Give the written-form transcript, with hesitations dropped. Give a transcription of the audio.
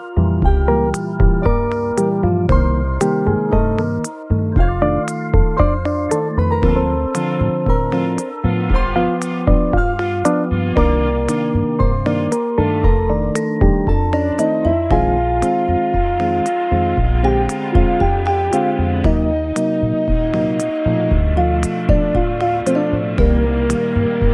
(no speech)